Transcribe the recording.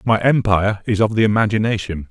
My empire is of the imagination.